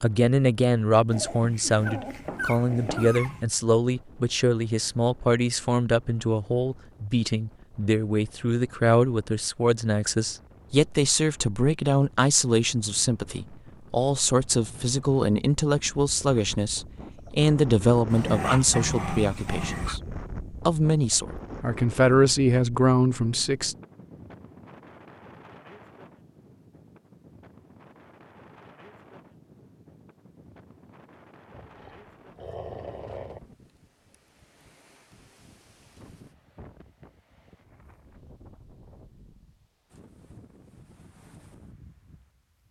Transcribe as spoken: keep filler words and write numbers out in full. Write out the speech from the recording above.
Again and again Robin's horn sounded, calling them together, and slowly but surely his small parties formed up into a whole, beating their way through the crowd with their swords and axes. Yet they served to break down isolations of sympathy, all sorts of physical and intellectual sluggishness, and the development of unsocial preoccupations. Of many sorts. Our Confederacy has grown from six...